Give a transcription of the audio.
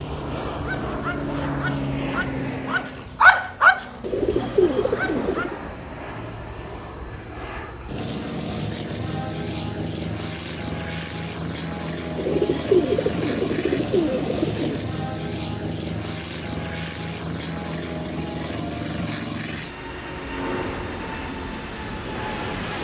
(no speech)